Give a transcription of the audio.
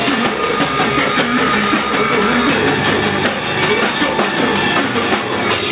(no speech)